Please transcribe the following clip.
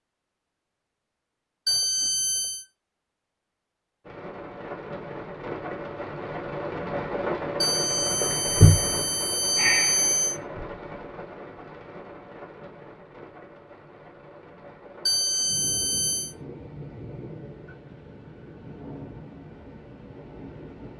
(no speech)